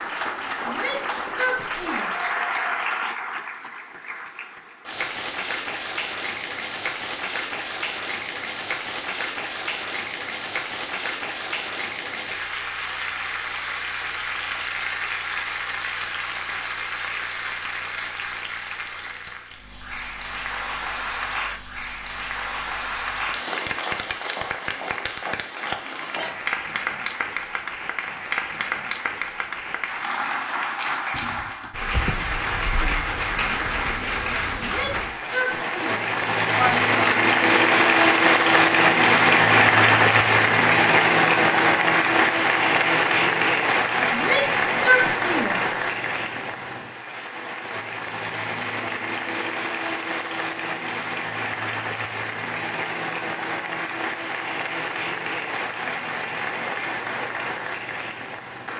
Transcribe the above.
Mr. P.